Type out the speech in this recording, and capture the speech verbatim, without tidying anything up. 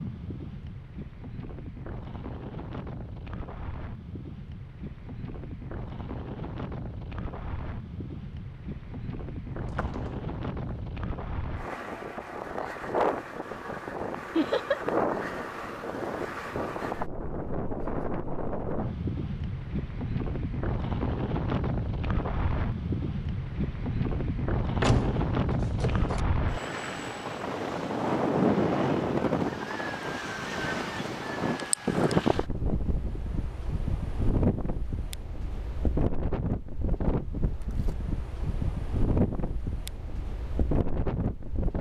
(no speech)